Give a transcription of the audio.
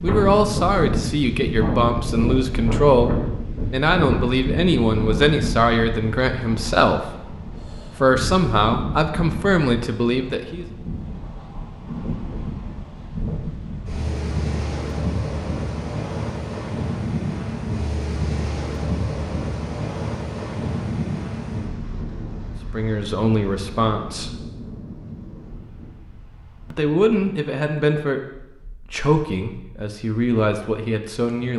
We were all sorry to see you get your bumps and lose control, and I don't believe anyone was any sorrier than Grant himself. For somehow, I've come firmly to believe that he's... Springer's only response. But they wouldn't if it hadn't been for choking as he realized what he had so nearly